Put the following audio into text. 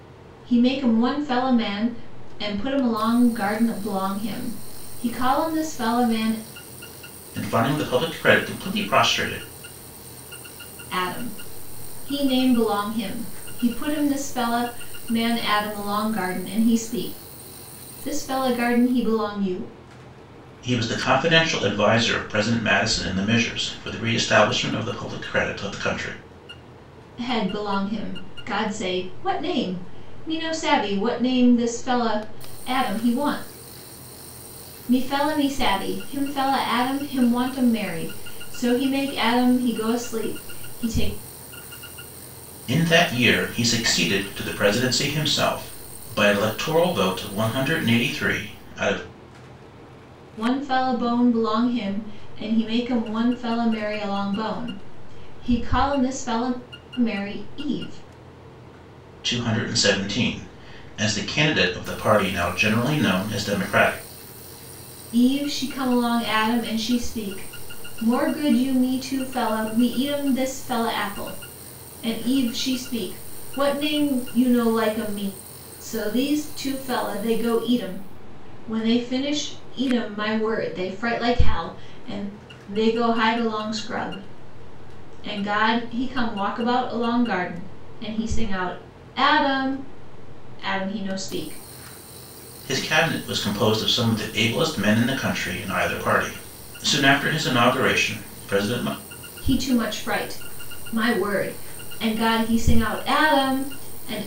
He make him one fellow man and put him along garden that belong him. He call him this fellow man, and finding the public credit completely prostrated, Adam. He name belong him. He put him this fellow man Adam along garden, and he speak. This fellow garden he belong you. He was the confidential advisor of President Madison in the measures for the re-establishment of the public credit of the country. Head belong him. God say, what name? Me no savvy what name this fella Adam he want. Me fella me savvy. Him fella Adam him want him married. So he make Adam he go asleep. He take. In that year he succeeded to the presidency himself by an electoral vote of 183 out of. One fella bone belong him, and he make him one fella marry along bone. He call him this fella marry Eve. 217, as the candidate of the party now generally known as Democratic. Eve she come along Adam and she speak. More good you me two fella, we eat 'em this fella apple. And Eve she speak. What name you know like 'em me? So these two fella they go eat 'em. When they finish eat 'em, my word, they fright like hell, and they go hide along scrub. And God he come walk about along garden, and he sing out, Adam! Adam he no speak. His cabinet was composed of some of the ablest men in the country in either party. Soon after his inauguration, President he too much fright. My word. And God he sing out, Adam!